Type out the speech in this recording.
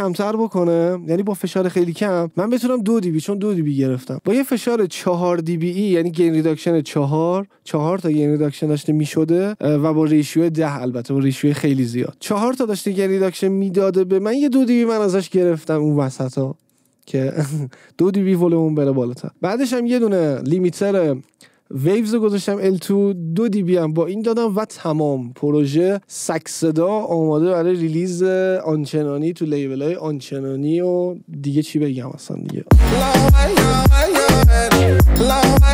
کمتر بکنه، یعنی با فشار خیلی کم من بتونم 2 dB، چون 2 dB گرفتم، با یه فشار 4 dBE یعنی گین ریداکشن 4 تا گین ریداکشن داشته میشده و با ریشیو 10، البته با ریشیو خیلی زیاد 4 تا داشته گین ریداکشن میداده به من، یه 2 dB من ازش گرفتم اون وسطا که 2 dB ولوم بره بالاتر. بعدش هم یه دونه لیمیتر ویوز گذاشتم L2، 2 dB هم با این دادم و تمام پروژه سگ صدا آماده برای ریلیز آنچنانی تو لیبل‌های آنچنانی و دیگه چی بگم اصلا دیگه.